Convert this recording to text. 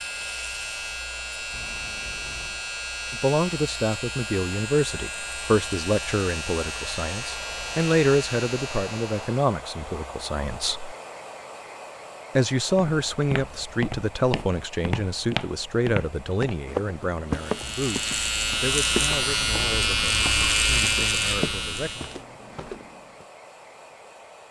belonged to the staff of McGill University, first as lecturer in political science, and later as head of the Department of Economics and Political Science. As you saw her swinging up the street to the telephone exchange in a suit that was straight out of the Delineator and brown American boots, there was now written all over her, "America directly."